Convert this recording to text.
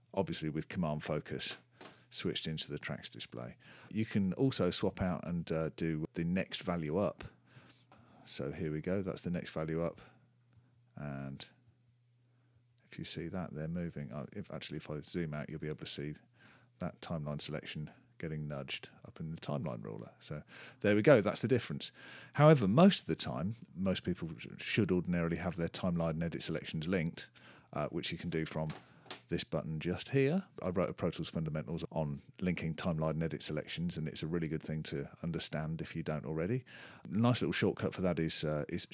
obviously with command focus switched into the tracks display. You can also swap out and do the next value up. So here we go, that's the next value up, and if you see that, they're moving. If I zoom out, you'll be able to see that timeline selection getting nudged up in the timeline ruler. So there we go, that's the difference. However, most of the time, most people should ordinarily have their timeline and edit selections linked, which you can do from this button just here. I wrote a Pro Tools Fundamentals on linking timeline and edit selections, and it's a really good thing to understand if you don't already. A nice little shortcut for that is